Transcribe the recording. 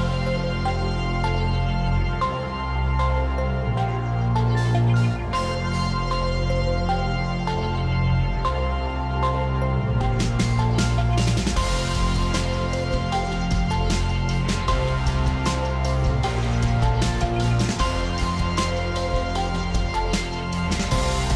(no speech)